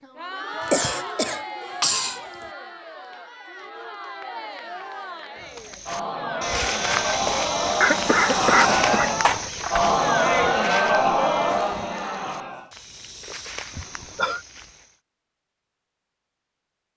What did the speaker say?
(no speech)